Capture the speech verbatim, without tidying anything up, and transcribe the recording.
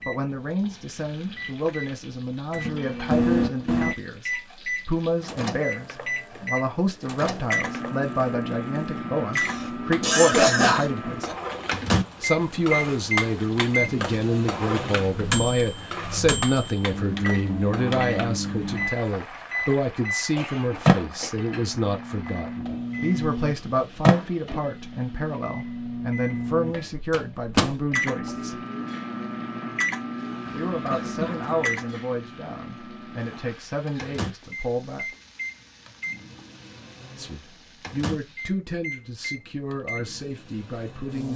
But when the rains descend, the wilderness is a menagerie of tigers and tapirs, pumas and bears, while a host of reptiles, led by the gigantic boa, creep forth from their hiding places. Some few hours later we met again in the great hall, but Maya said nothing of her dream, nor did I ask her to tell it, though I could see from her face that it was not forgotten. These were placed about five feet apart and parallel, and then firmly secured by bamboo joists. We were about seven hours in the voyage down, and it takes seven days to pull back. You were too tender to secure our safety by putting